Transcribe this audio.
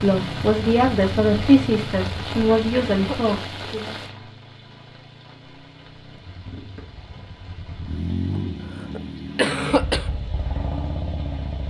was the eldest of the 3 sisters. She was usually taught.